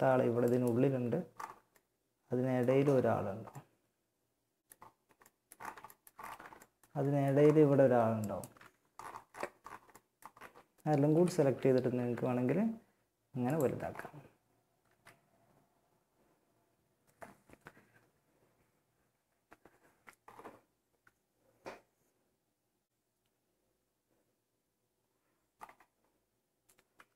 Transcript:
ആൾ ഇവിടെ ഇതിനുള്ളിലുണ്ട്, അതിനിടയിൽ ഒരാളുണ്ടാവും, അതിനിടയിൽ ഇവിടെ ഒരാളുണ്ടാവും. എല്ലാം കൂടി സെലക്ട് ചെയ്തിട്ട് നിങ്ങൾക്ക് വേണമെങ്കിൽ അങ്ങനെ വലുതാക്കാം.